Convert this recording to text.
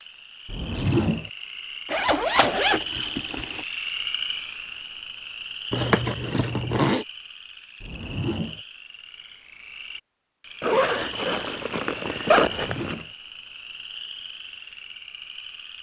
(no speech)